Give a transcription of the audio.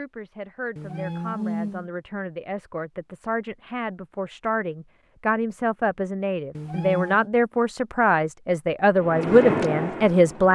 Troopers had heard from their comrades on the return of the escort that the sergeant had, before starting, got himself up as a native, and they were not therefore surprised, as they otherwise would have been, at his black